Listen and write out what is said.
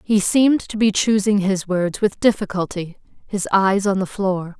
He seemed to be choosing his words with difficulty, his eyes on the floor.